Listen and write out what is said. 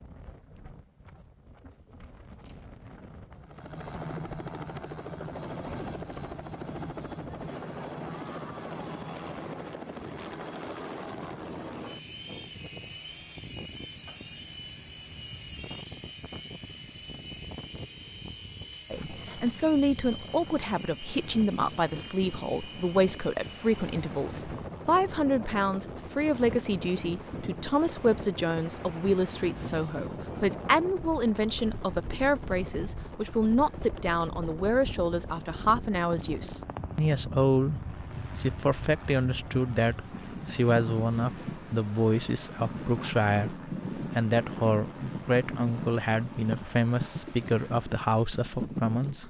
And so lead to an awkward habit of hitching them up by the sleeve hole of the waistcoat at frequent intervals. £500 free of legacy duty to Thomas Webster Jones of Wheeler Street, Soho, for his admirable invention of a pair of braces which will not slip down on the wearer's shoulders after half an hour's use. Years old, she perfectly understood that she was one of the Boyces of Brookshire, and that her great-uncle had been a famous Speaker of the House of Commons.